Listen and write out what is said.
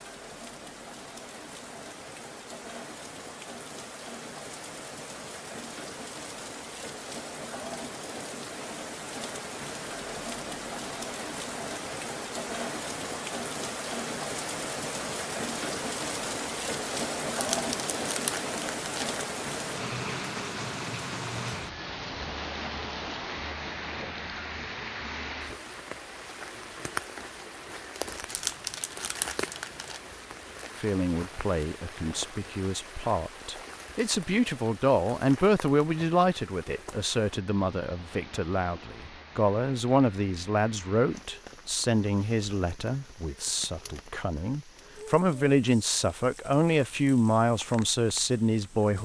Feeling would play a conspicuous part. "It's a beautiful doll, and Bertha will be delighted with it," asserted the mother of Victor loudly. Goller, one of these lads, wrote, sending his letter, with subtle cunning, from a village in Suffolk, only a few miles from Sir Sidney's boyhood.